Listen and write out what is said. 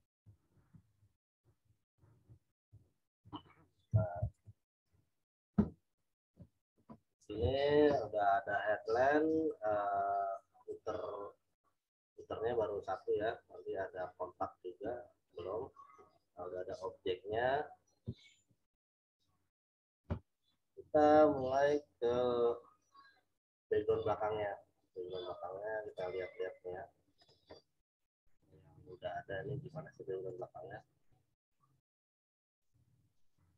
Ini udah ada headlamp, puternya baru satu ya, nanti ada kontak juga belum. Nah, udah ada objeknya. Kita mulai ke background belakangnya. Background belakangnya kita lihat-lihat ya. Yang udah ada ini gimana sih background belakangnya?